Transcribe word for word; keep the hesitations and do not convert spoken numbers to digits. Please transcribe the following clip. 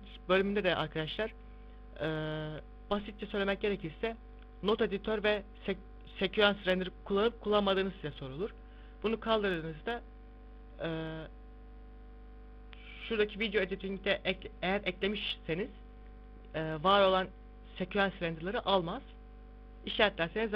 bölümünde de arkadaşlar e, basitçe söylemek gerekirse not editör ve sek sequence render kullanıp kullanmadığınız size sorulur. Bunu kaldırdığınızda e, şuradaki video editing'de ek, eğer eklemişseniz e, var olan sequence renderları almaz. İşaretlerseniz